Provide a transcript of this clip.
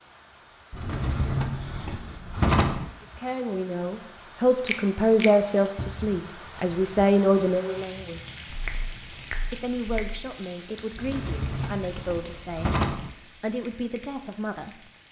Can, we know, help to compose ourselves to sleep, as we say in ordinary language. If any rogue shot me, it would grieve you, I make bold to say, and it would be the death of Mother.